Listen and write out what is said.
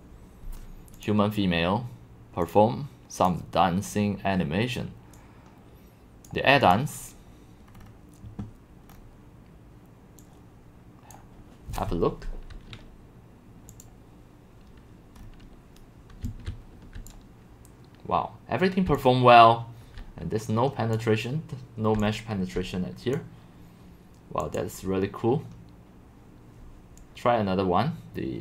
Human female perform some dancing animation. The air dance. Have a look. Wow, everything performed well, and there's no penetration, no mesh penetration at here. Wow, that's really cool. Try another one. The